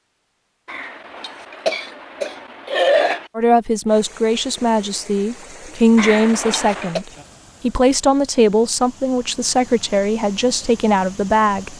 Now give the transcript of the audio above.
Order of His Most Gracious Majesty, King James II. He placed on the table something which the secretary had just taken out of the bag.